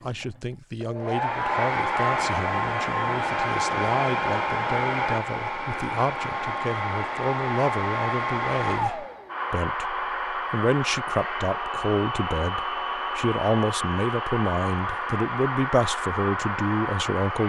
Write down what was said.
I should think the young lady would hardly fancy him when she knows that he has lied like the very devil, with the object of getting her former lover out of the way. Bent, and when she crept up cold to bed, she had almost made up her mind that it would be best for her to do as her uncle